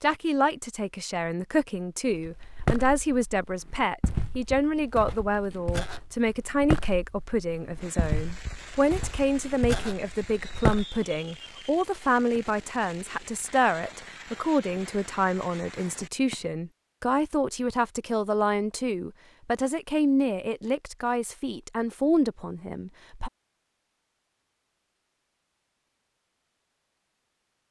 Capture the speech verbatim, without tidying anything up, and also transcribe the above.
Jackie liked to take a share in the cooking too, and as he was Deborah's pet, he generally got the wherewithal to make a tiny cake or pudding of his own. When it came to the making of the big plum pudding, all the family by turns had to stir it, according to a time-honoured institution. Guy thought he would have to kill the lion too, but as it came near, it licked Guy's feet and fawned upon him.